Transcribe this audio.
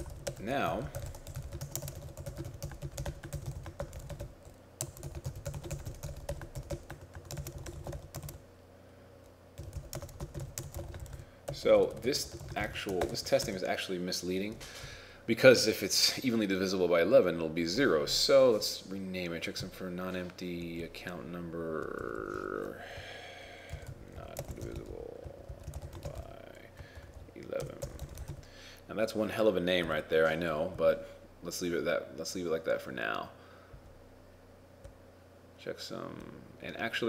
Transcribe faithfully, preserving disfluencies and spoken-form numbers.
Now, so this actual, this testing is actually misleading, because if it's evenly divisible by eleven, it'll be zero. So let's rename it. Checksum for non-empty account number, not divisible by eleven. And that's one hell of a name right there, I know, but let's leave it that. Let's leave it like that for now. Checksum, and actually.